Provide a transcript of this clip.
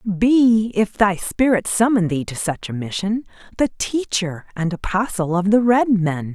Be, if thy spirit summon thee to such a mission, the teacher and apostle of the red men.